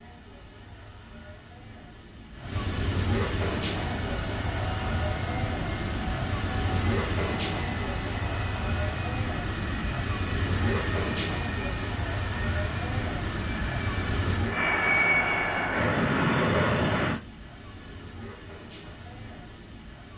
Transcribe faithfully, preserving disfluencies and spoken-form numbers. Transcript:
(no speech)